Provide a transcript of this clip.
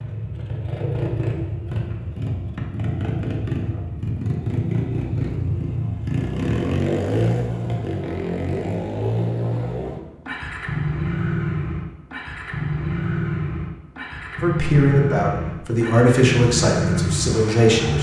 For peering about for the artificial excitements of civilization.